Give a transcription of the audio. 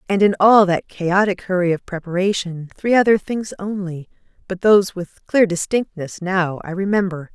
And in all that chaotic hurry of preparation, 3 other things only, but those with clear distinctness now I remember.